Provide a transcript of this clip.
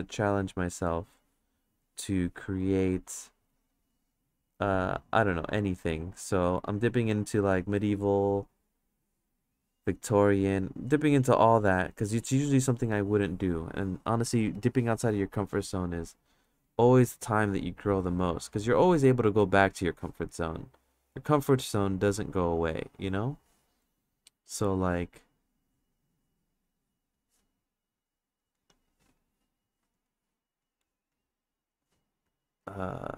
challenge myself to create I don't know, anything. So I'm dipping into like medieval, Victorian, dipping into all that, because it's usually something I wouldn't do. And honestly, dipping outside of your comfort zone is always the time that you grow the most, because you're always able to go back to your comfort zone. Your comfort zone doesn't go away, you know? So like,